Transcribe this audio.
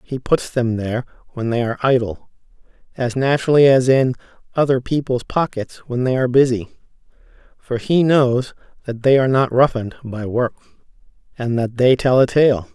He puts them there when they are idle, as naturally as in other people's pockets when they are busy. For he knows that they are not roughened by work, and that they tell a tale.